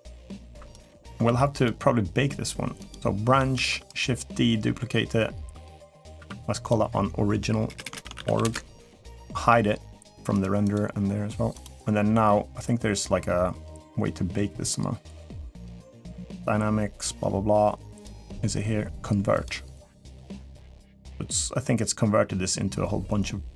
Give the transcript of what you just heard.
We'll have to probably bake this one. So branch, Shift D, duplicate it. Let's call that on original org. Hide it from the renderer and there as well. And then now I think there's like a way to bake this somehow. Dynamics, blah, blah, blah. Is it here? Convert. I think it's converted this into a whole bunch of